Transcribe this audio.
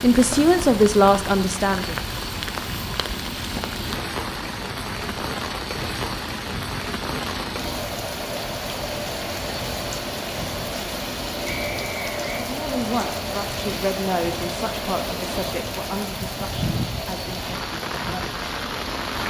In pursuance of this last understanding, Rutledge's red nose and such parts of the subject were under discussion as in